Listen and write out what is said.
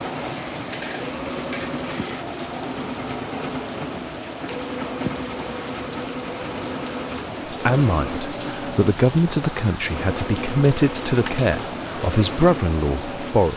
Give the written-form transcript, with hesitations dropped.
Anne mined that the government of the country had to be committed to the care of his brother-in-law, Boris.